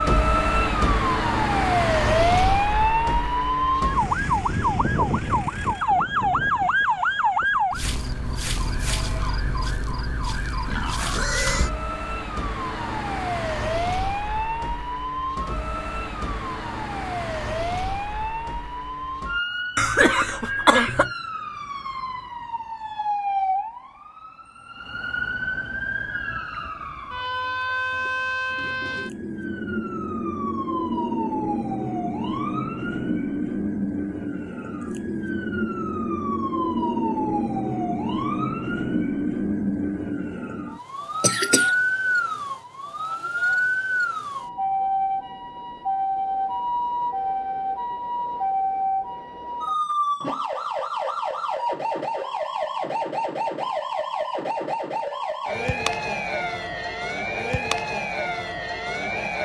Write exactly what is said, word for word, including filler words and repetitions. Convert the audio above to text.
(no speech)